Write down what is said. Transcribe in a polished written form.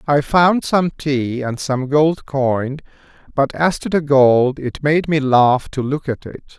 I found some tea and some gold coin, but as to the gold, it made me laugh to look at it.